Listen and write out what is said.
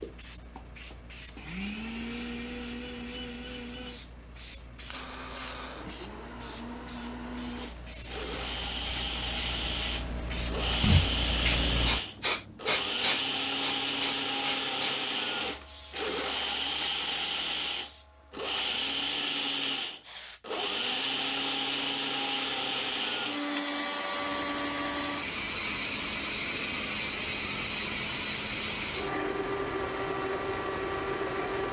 (no speech)